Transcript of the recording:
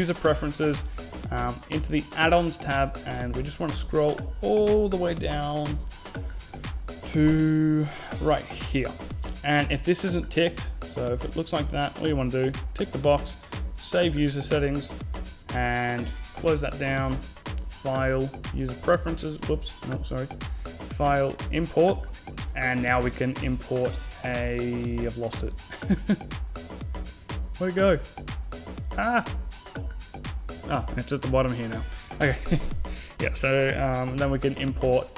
user preferences, into the add-ons tab, and we just want to scroll all the way down to right here. And if this isn't ticked, so if it looks like that, all you want to do, tick the box, save user settings, and close that down. File, user preferences, file, import, and now we can import I've lost it. Where'd it go? It's at the bottom here now. Okay, yeah, so then we can import